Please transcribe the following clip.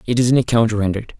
it isn't account rendered.